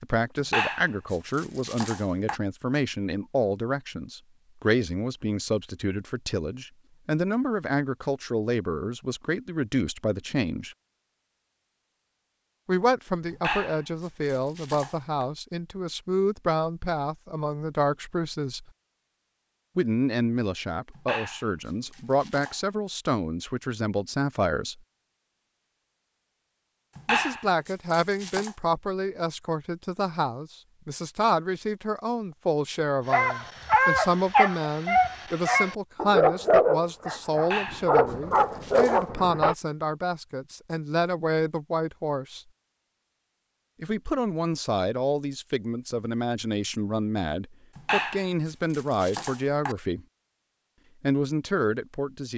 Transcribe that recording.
The practice of agriculture was undergoing a transformation in all directions. Grazing was being substituted for tillage, and the number of agricultural laborers was greatly reduced by the change. We went from the upper edge of the field above the house into a smooth brown path among the dark spruces. Whitten and Millishap, our surgeons, brought back several stones which resembled sapphires. Mrs. Blackett having been properly escorted to the house, Mrs. Todd received her own full share of honor, and some of the men, with a simple kindness that was the soul of chivalry, waited upon us and our baskets, and led away the white horse. If we put on one side all these figments of an imagination run mad, what gain has been derived for geography? And was interred at Port Desire